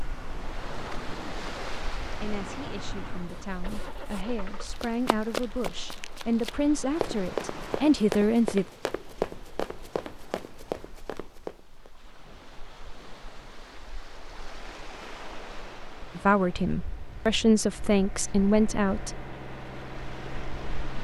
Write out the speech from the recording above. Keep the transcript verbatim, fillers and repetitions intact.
And as he issued from the town, a hare sprang out of a bush, and the prince after it, and hither and thither. Devoured him, expressions of thanks, and went out.